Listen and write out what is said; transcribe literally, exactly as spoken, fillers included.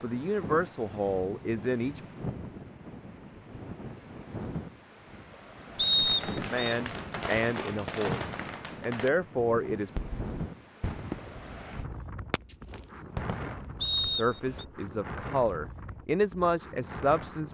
So the universal hole is in each man and in a horse, and therefore it is surface is of color, inasmuch as substance